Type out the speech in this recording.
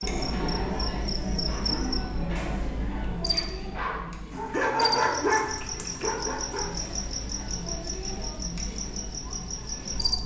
(no speech)